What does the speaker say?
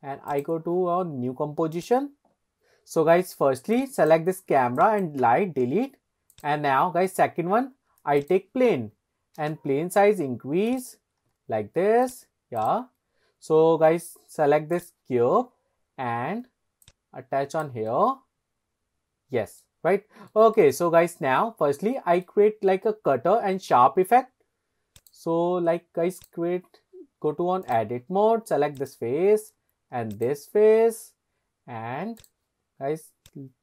and I go to a new composition. So guys, firstly select this camera and light, delete. And now guys, second one, I take plane and plane size increase like this. Yeah. So guys, select this cube and attach on here. Yes, right. Okay, so guys, now firstly I create like a cutter and sharp effect. So like guys, go to on edit mode, select this face and this face, and guys